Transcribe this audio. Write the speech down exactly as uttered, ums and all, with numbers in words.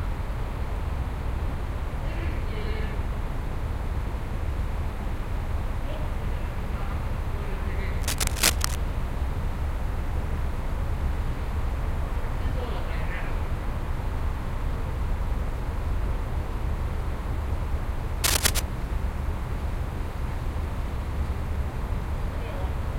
(no speech)